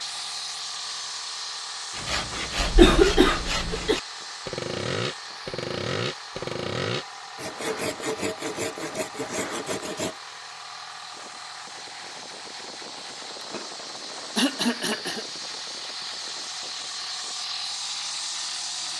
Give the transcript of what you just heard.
(no speech)